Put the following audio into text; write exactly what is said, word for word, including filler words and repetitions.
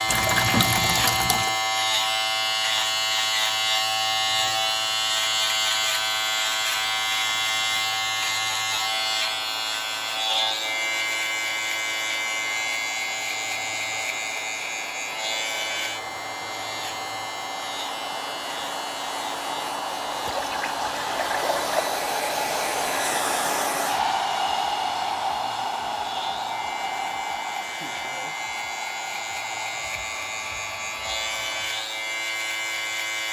(no speech)